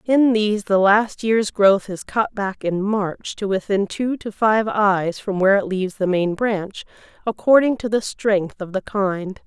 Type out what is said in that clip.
In these, the last year's growth is cut back in March to within 2 to 5 eyes from where it leaves the main branch, according to the strength of the kind.